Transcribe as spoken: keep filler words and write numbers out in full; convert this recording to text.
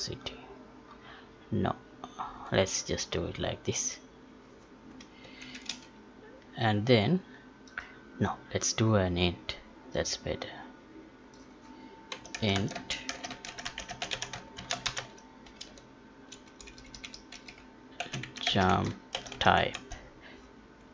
city. No, let's just do it like this. And then no, let's do an int. That's better. Int jump type